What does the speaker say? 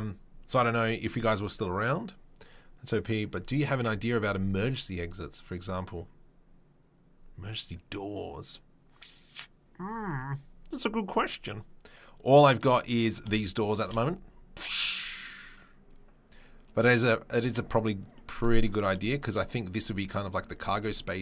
So I don't know if you guys were still around. That's OP, but do you have an idea about emergency exits, for example? Emergency doors. That's a good question. All I've got is these doors at the moment. But it is a probably pretty good idea, because I think this would be kind of like the cargo space